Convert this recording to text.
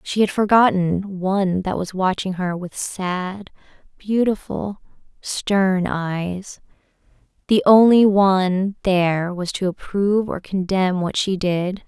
She had forgotten one that was watching her with sad, beautiful, stern eyes. The only one there was to approve or condemn what she did,